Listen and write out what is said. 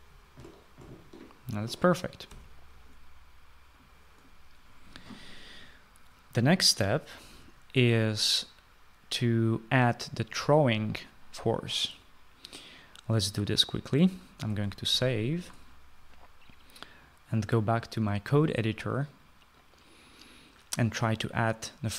That's perfect. The next step is to add the throwing force. Let's do this quickly. I'm going to save and go back to my code editor and try to add the